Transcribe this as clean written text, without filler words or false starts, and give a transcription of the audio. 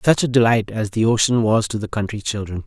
Such a delight as the ocean was to the country children.